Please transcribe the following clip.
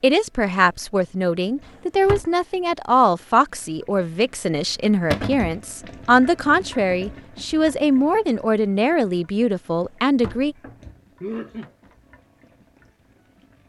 It is perhaps worth noting that there was nothing at all foxy or vixenish in her appearance. On the contrary, she was a more than ordinarily beautiful and agreeable